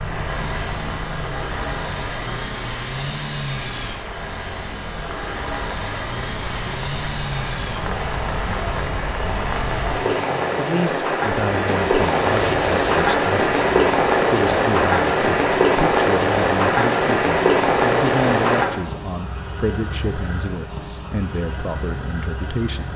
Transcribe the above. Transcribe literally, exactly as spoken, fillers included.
At least, without interrupting the logic that was necessary, it was a futile attempt to picture these young people as giving lectures on Frederic Chopin's works and their proper interpretation.